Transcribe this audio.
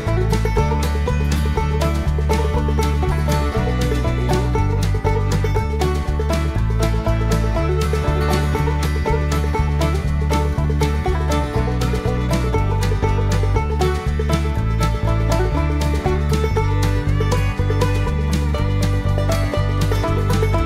(no speech)